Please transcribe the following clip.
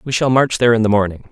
We shall march there in the morning.